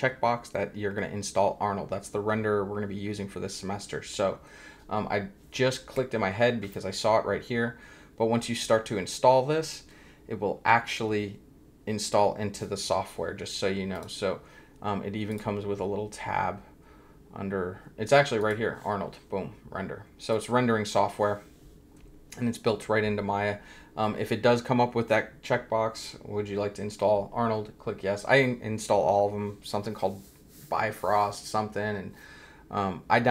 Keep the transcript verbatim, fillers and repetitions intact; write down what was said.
checkbox that you're going to install Arnold. That's the renderer we're going to be using for this semester. So um, I just clicked in my head because I saw it right here. But once you start to install this, it will actually install into the software, just so you know. So um, it even comes with a little tab under, it's actually right here, Arnold, boom, render. So it's rendering software and it's built right into Maya. Um, if it does come up with that checkbox, would you like to install Arnold? Click yes. I install all of them, something called Bifrost something, and um, I